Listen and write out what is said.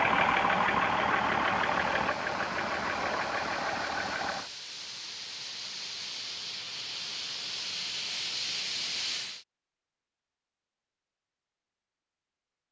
(no speech)